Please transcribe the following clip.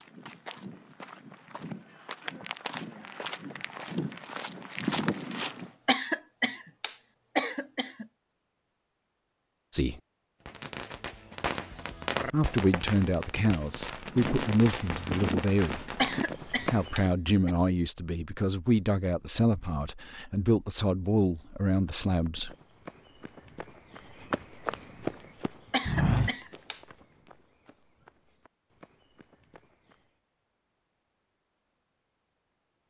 After we'd turned out the cows, we put the milk into the little dairy. How proud Jim and I used to be, because we dug out the cellar part and built the sod wall around the slabs.